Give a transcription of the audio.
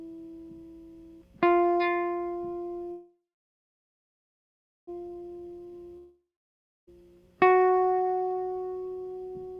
(no speech)